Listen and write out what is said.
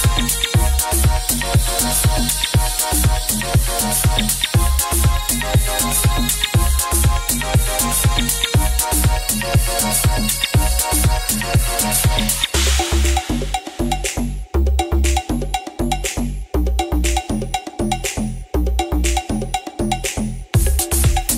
(no speech)